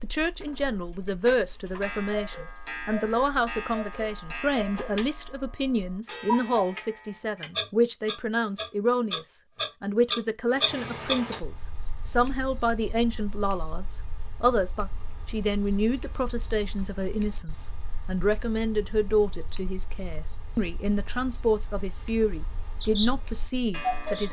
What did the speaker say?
The Church in general was averse to the Reformation, and the Lower House of Convocation framed a list of opinions in the Hall 67, which they pronounced erroneous, and which was a collection of principles, some held by the ancient Lollards, others by. She then renewed the protestations of her innocence, and recommended her daughter to his care. Henry, in the transports of his fury, did not foresee that his